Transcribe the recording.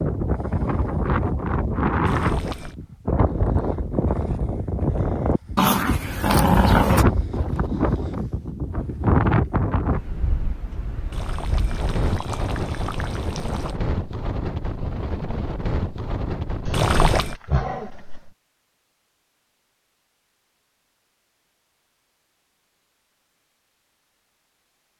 (no speech)